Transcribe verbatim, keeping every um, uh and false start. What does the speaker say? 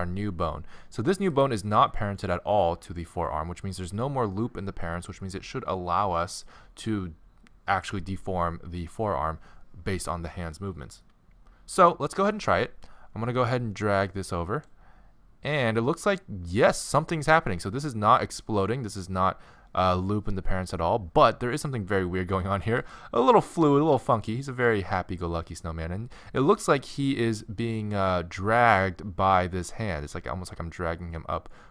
our new bone. So this new bone is not parented at all to the forearm, which means there's no more loop in the parents, which means it should allow us to actually deform the forearm based on the hand's movements. So let's go ahead and try it. I'm going to go ahead and drag this over. And it looks like, yes, something's happening. So this is not exploding. This is not uh, loop in the parents at all. But there is something very weird going on here. A little fluid, a little funky. He's a very happy-go-lucky snowman. And it looks like he is being uh, dragged by this hand. It's like almost like I'm dragging him up